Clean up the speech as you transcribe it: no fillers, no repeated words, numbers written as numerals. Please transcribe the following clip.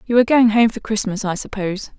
You were going home for Christmas, I suppose?